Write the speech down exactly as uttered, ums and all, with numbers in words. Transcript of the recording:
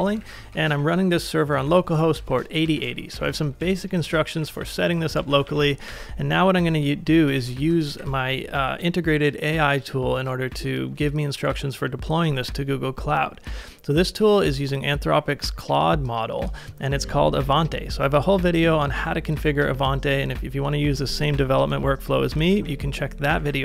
and I'm running this server on localhost port eighty eighty. So I have some basic instructions for setting this up locally, and now what I'm going to do is use my uh, integrated A I tool in order to give me instructions for deploying this to Google Cloud. So this tool is using Anthropic's Claude model, and it's called Avante. So I have a whole video on how to configure Avante, and if, if you want to use the same development workflow as me, you can check that video